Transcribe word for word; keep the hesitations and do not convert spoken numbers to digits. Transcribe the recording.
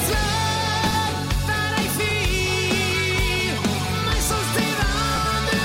(no speech)